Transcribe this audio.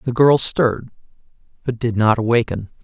The girl stirred, but did not awaken.